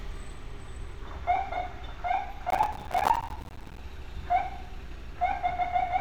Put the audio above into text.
(no speech)